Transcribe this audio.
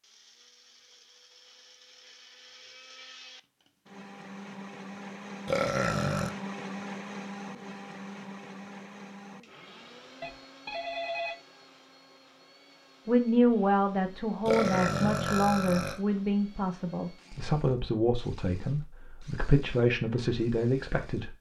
We knew well that to hold out much longer would be impossible. The suburbs of Warsaw taken, the capitulation of the city daily expected.